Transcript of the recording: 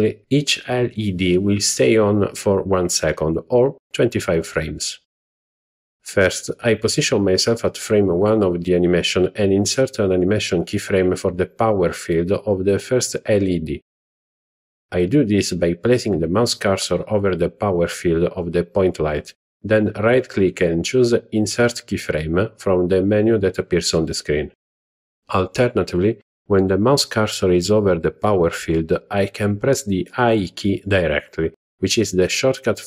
each LED will stay on for 1 second or 25 frames. First, I position myself at frame 1 of the animation and insert an animation keyframe for the power field of the first LED. I do this by placing the mouse cursor over the power field of the point light, then right-click and choose Insert Keyframe from the menu that appears on the screen. Alternatively, when the mouse cursor is over the power field, I can press the I key directly, which is the shortcut